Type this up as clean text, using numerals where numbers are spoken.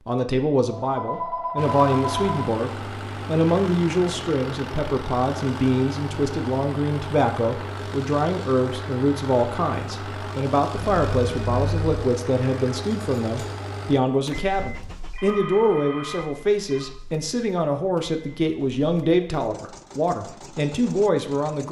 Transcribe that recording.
On the table was a Bible, and a volume of Swedenborg, and among the usual strings of pepper pods and beans and twisted long green tobacco were drying herbs and roots of all kinds, and about the fireplace were bottles of liquids that had been stewed from them. Beyond was a cabin. In the doorway were several faces, and sitting on a horse at the gate was young Dave Tolliver, Water, and 2 boys were on the